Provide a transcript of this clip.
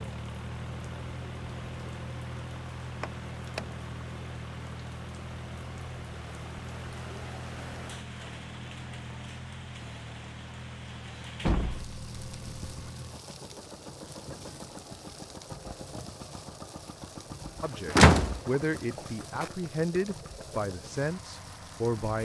Object, whether it be apprehended by the sense or by